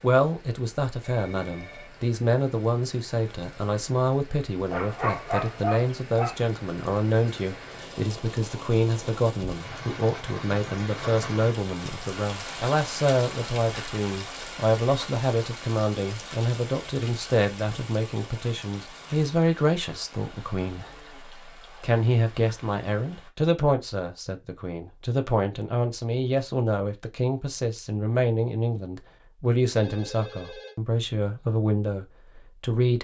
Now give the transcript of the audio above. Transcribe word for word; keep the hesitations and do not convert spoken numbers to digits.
Well, it was that affair, madam. These men are the ones who saved her, and I smile with pity when I reflect that if the names of those gentlemen are unknown to you, it is because the queen has forgotten them, who ought to have made them the first noblemen of the realm." "Alas, sir," replied the queen, "I have lost the habit of commanding, and have adopted instead that of making petitions." "He is very gracious," thought the queen. "Can he have guessed my errand?" "To the point, sir," said the queen, "to the point, and answer me yes or no. If the king persists in remaining in England, will you send him succor?" Embrasure of a window. To read